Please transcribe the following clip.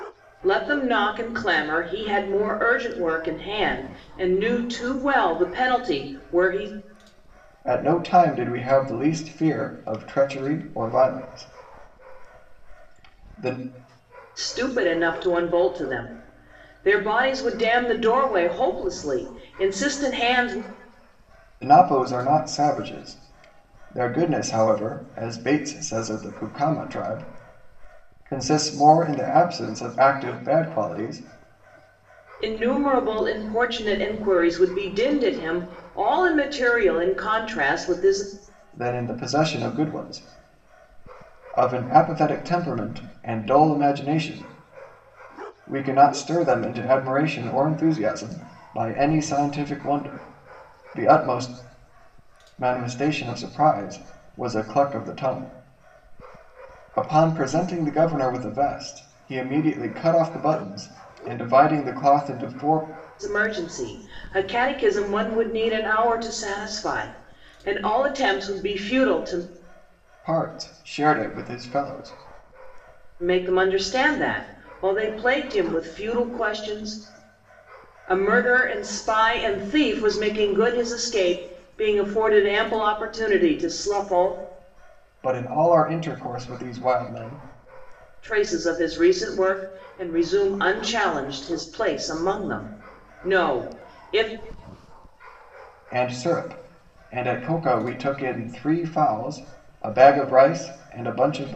Let them knock and clamor, he had more urgent work in hand, and knew too well the penalty where he... At no time did we have the least fear of treachery or violence. Stupid enough to unbolt to them. Their bodies would dam the doorway hopelessly, insistent hands... The Napos are not savages. Their goodness, however, as Bates says of the Kukama tribe, consists more in the absence of active bad qualities. Innumerable importunate inquiries would be dinned at him, all immaterial in contrast with this... than in the possession of good ones. Of an apathetic temperament and dull imagination, we cannot stir them into admiration or enthusiasm by any scientific wonder. The utmost manifestation of surprise was a cluck of the tongue. Upon presenting the governor with a vest, he immediately cut off the buttons, and dividing the cloth into 4 emergency, a catechism one would need an hour to satisfy, and all attempts would be futile to parts, shared it with his fellows. Make them understand that, while they plagued him with futile questions. A murderer and spy and thief was making good his escape, being afforded ample opportunity to slough all... But in all our intercourse with these wild men, traces of his recent work, and resume unchallenged his place among them. No, if... And syrup, and at Coca we took in 3 fowls, a bag of rice, and a bunch of